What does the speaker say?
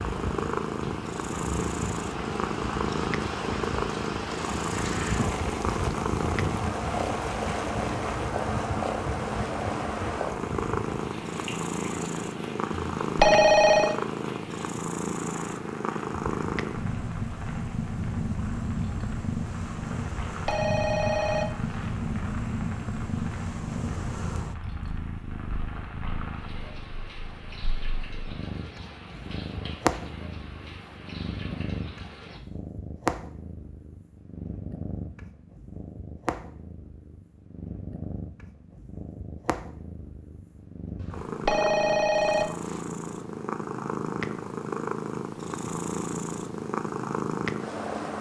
(no speech)